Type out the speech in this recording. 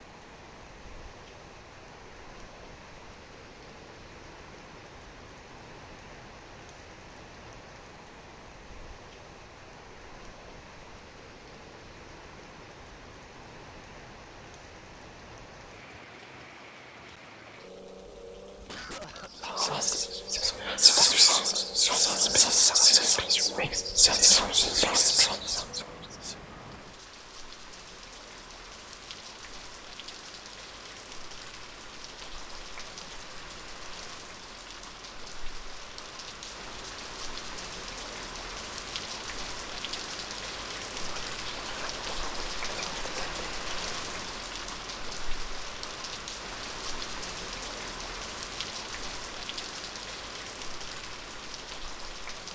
(no speech)